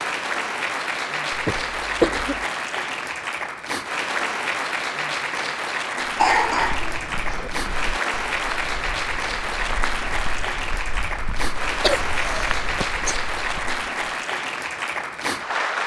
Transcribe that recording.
(no speech)